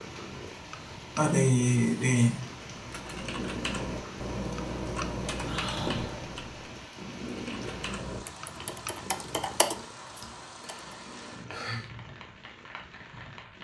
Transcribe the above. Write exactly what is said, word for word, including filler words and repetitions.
Ah, di, di...